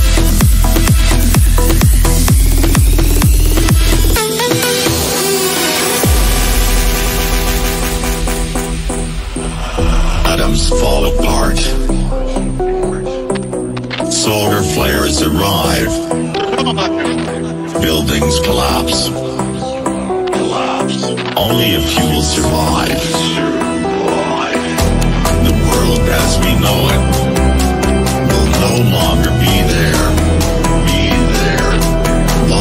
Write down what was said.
Atoms fall apart. Solar flares arrive. Buildings collapse. Only a few will survive. The world as we know it will no longer be there.